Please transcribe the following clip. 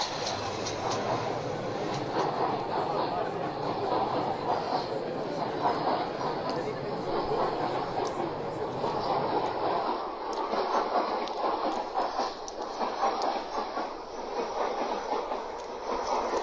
(no speech)